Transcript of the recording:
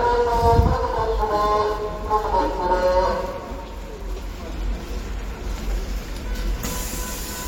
(no speech)